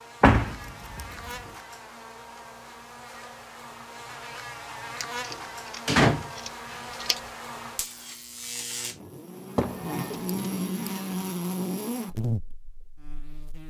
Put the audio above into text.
(no speech)